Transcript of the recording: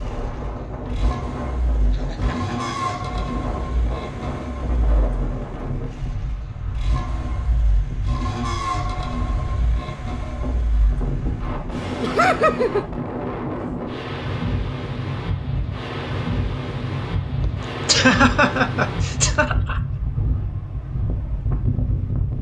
(no speech)